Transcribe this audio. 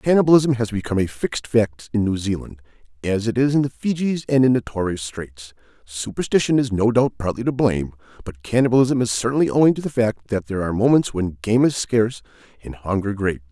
Cannibalism has become a fixed fact in New Zealand, as it is in the Fijis and in the Torres Straits. Superstition is no doubt partly to blame, but cannibalism is certainly owing to the fact that there are moments when game is scarce and hunger great.